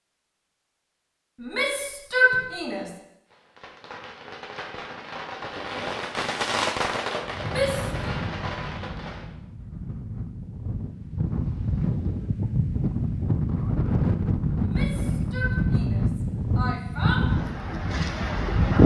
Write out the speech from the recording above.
Mr. Penis!